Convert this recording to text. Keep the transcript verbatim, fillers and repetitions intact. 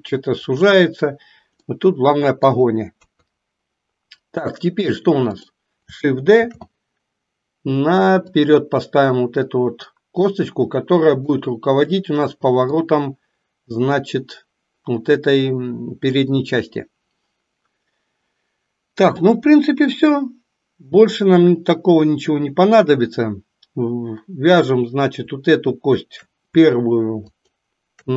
что-то сужается. Вот тут главная погоня. Так, теперь что у нас? Shift-D. Наперед поставим вот эту вот косточку, которая будет руководить у нас поворотом, значит, вот этой передней части. Так, ну в принципе все. Больше нам такого ничего не понадобится. Вяжем, значит, вот эту кость первую